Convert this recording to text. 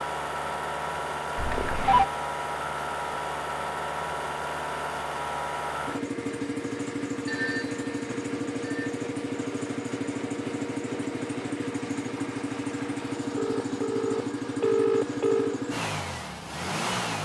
(no speech)